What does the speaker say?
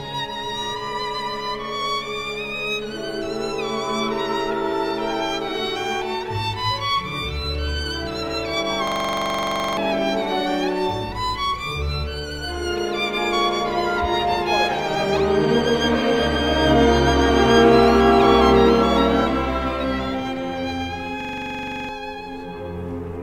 (no speech)